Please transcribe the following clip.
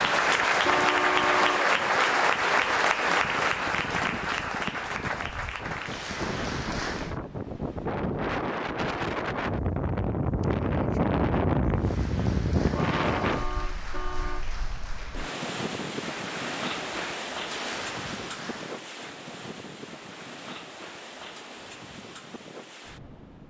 (no speech)